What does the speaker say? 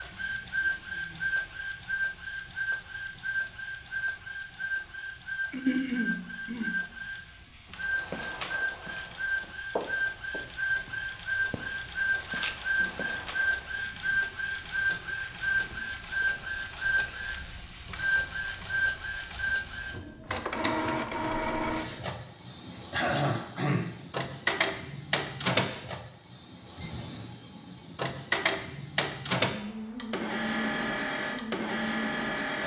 (no speech)